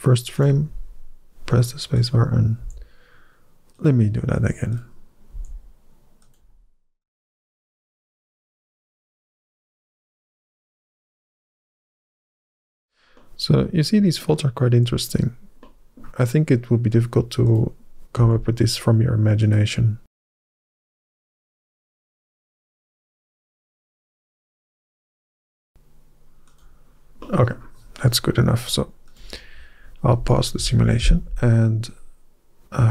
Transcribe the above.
first frame, press the spacebar, and let me do that again. So you see these folds are quite interesting. I think it would be difficult to come up with this from your imagination. Okay, that's good enough. So I'll pause the simulation and